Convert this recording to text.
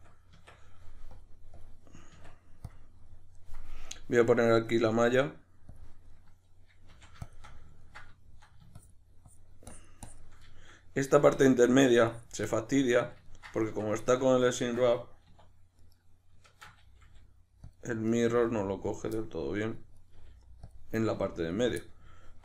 Voy a poner aquí la malla. Esta parte intermedia se fastidia porque como está con el Resin Wrap, el mirror no lo coge del todo bien en la parte de medio.